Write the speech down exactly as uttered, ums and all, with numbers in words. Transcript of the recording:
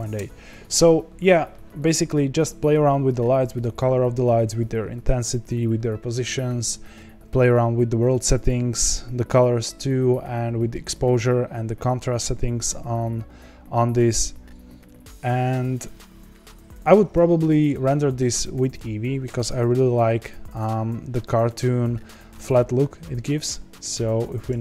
point eight. So yeah, basically just play around with the lights, with the color of the lights, with their intensity, with their positions, play around with the world settings, the colors too, and with the exposure and the contrast settings on on this. And I would probably render this with Eevee because I really like um, the cartoon flat look it gives. So if we